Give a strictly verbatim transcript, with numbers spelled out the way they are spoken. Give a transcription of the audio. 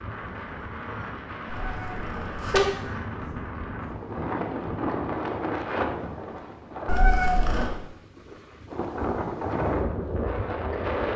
(no speech)